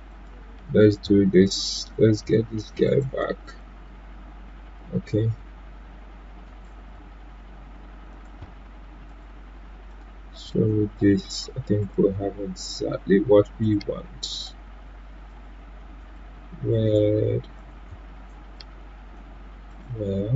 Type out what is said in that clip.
Let's do this. Let's get this guy back. Okay. So with this, I think we'll have exactly what we want. Red. Well,